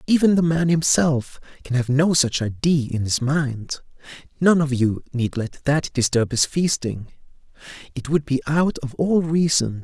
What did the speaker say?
Even the man himself can have no such idea in his mind. None of you need let that disturb his feasting. It would be out of all reason